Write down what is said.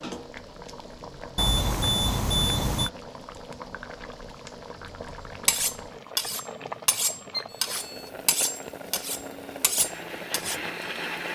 (no speech)